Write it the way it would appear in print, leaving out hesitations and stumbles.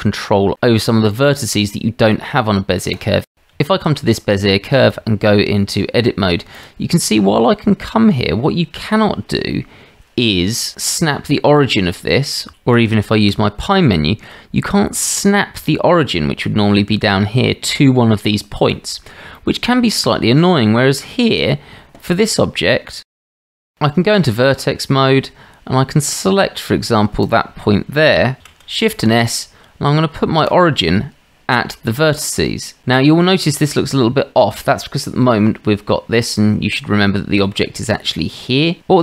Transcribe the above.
control over some of the vertices that you don't have on a Bezier curve. If I come to this Bezier curve and go into edit mode, you can see while I can come here, what you cannot do is snap the origin of this, or even if I use my Pi menu, you can't snap the origin, which would normally be down here, to one of these points, which can be slightly annoying. Whereas here, for this object, I can go into vertex mode and I can select, for example, that point there, Shift and S, and I'm going to put my origin at the vertices. Now you will notice this looks a little bit off. That's because at the moment we've got this, and you should remember that the object is actually here. What